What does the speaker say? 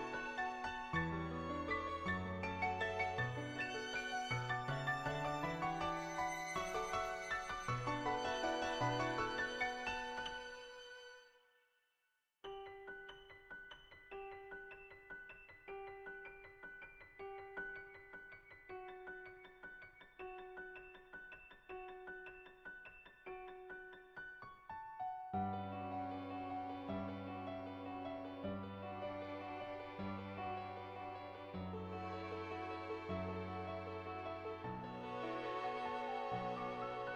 (no speech)